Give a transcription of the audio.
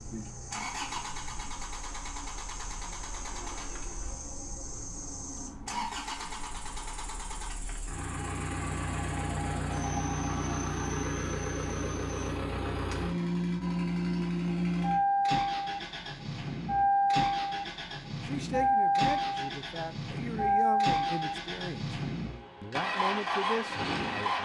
She's taking advantage of the fact that you're young and inexperienced. From that moment to this,